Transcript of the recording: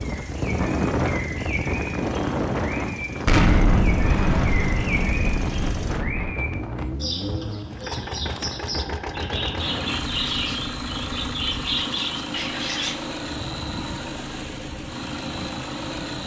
(no speech)